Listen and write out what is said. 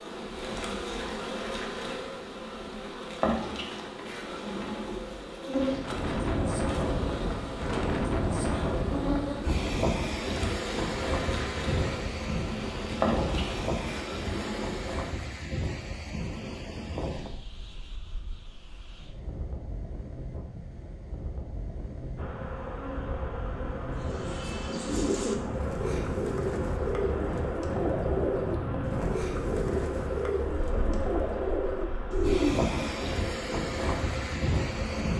(no speech)